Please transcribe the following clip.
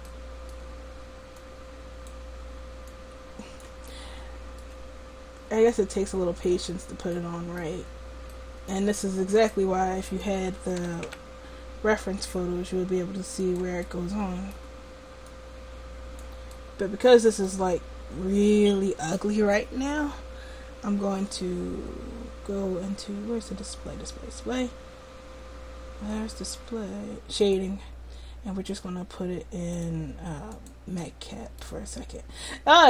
I guess it takes a little patience to put it on right. And this is exactly why if you had the reference photos, you would be able to see where it goes on. But because this is like really ugly right now, I'm going to go into, where's the display? There's display, shading, and we're just going to put it in MatCap for a second.